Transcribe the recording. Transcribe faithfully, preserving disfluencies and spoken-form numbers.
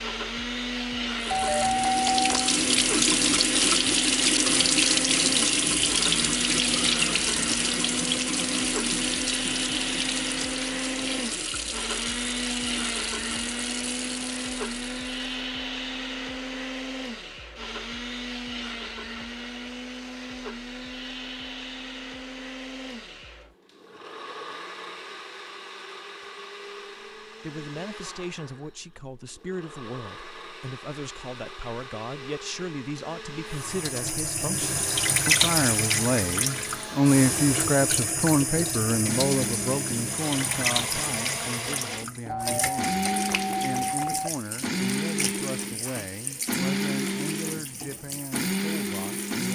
They were the manifestations of what she called the spirit of the world, and if others called that power God, yet surely these ought to be considered as his functions. The fire was laid, only a few scraps of torn paper and the bowl of a broken corn cob pipe were visible behind the barn, and in the corner, nearly thrust away, was an angular Japan toolbox